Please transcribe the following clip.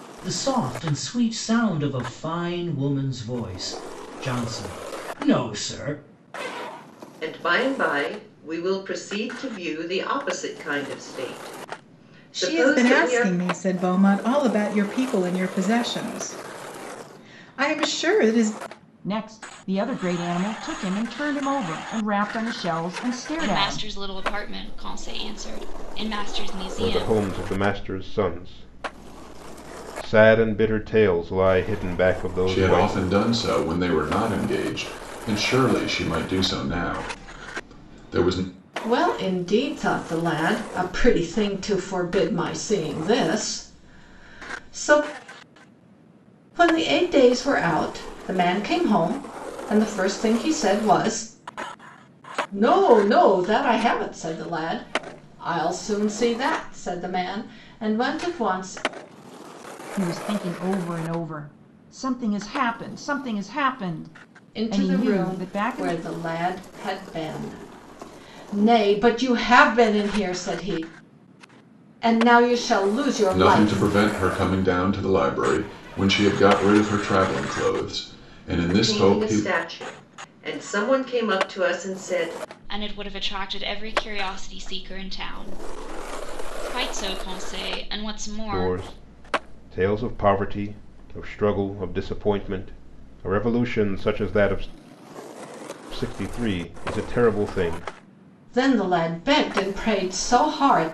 The soft and sweet sound of a fine woman's voice. Johnson. No, sir. And by and by, we will proceed to view the opposite kind of state. She has been asking me, said Beaumont, all about your people and your possessions. I am sure it is... Next, the other great animal took him and turned him over and rapped on the shelves and stared at him. In Master's little apartment, Conseil answered. In Master's museum. Were the homes of the Master's sons. Sad and bitter tales lie hidden back of those. She had often done so when they were not engaged, and surely she might do so now. There was... Well, indeed, thought the lad, a pretty thing to forbid my seeing this. So, when the 8 days were out, the man came home, and the first thing he said was, No, that I haven't, said the lad. I'll soon see that, said the man, and went at once. He was thinking over and over, something has happened, into the room where the lad had been. Nay, but you have been in here, said he, and now you shall lose your life. Nothing to prevent her coming down to the library when she had got rid of her traveling clothes, and in this hope he... statue, and someone came up to us and said... And it would have attracted every curiosity seeker in town. Quite so, Conseil, and what's more... Yours. Tales of poverty, of struggle, of disappointment. A revolution such as that of 63 is a terrible thing. Then the lad begged and prayed so hard